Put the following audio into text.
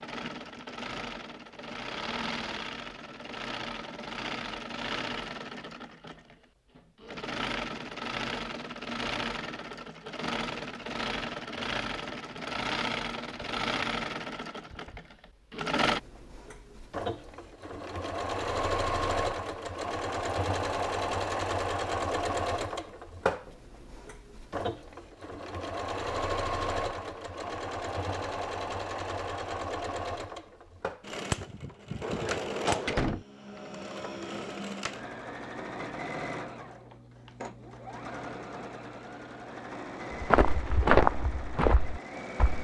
(no speech)